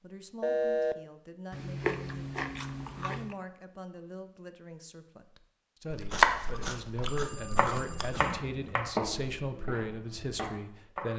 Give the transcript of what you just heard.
but her small boot heel did not make one mark upon the little glittering circlet. Study, but it was never at a more agitated and sensational period of its history than